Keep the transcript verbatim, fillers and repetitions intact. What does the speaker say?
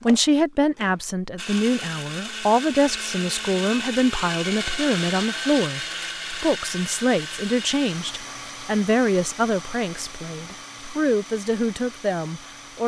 When she had been absent at the noon hour, all the desks in the schoolroom had been piled in a pyramid on the floor, books and slates interchanged, and various other pranks played. Proof as to who took them,